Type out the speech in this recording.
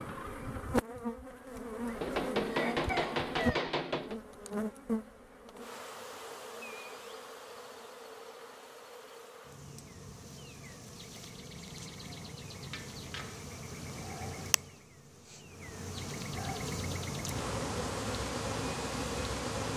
(no speech)